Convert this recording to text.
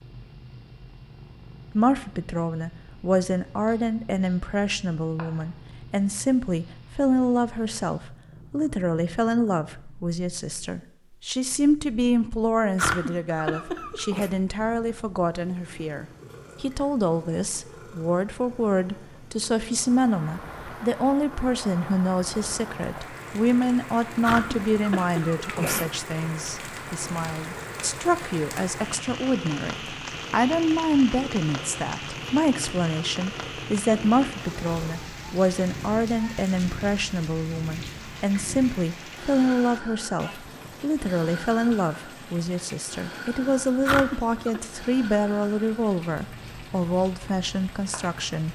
Marfa Petrovna was an ardent and impressionable woman, and simply fell in love herself, literally fell in love with your sister. She seemed to be in Florence with Regailov. She had entirely forgotten her fear. He told all this, word for word, to Sofya Semyonovna, the only person who knows his secret. Women ought not to be reminded of such things. He smiled. It struck you as extraordinary. I don't mind betting it's that. My explanation is that Marfa Petrovna was an ardent and impressionable woman, and simply fell in love herself, literally fell in love with your sister. It was a little pocket 3-barrel revolver of old-fashioned construction,